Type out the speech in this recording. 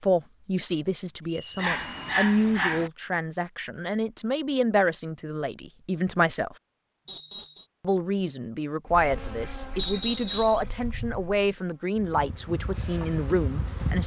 For, you see, this is to be a somewhat unusual transaction, and it may be embarrassing to the lady, even to myself. Reason be required for this, it will be to draw attention away from the green lights which were seen in the room, and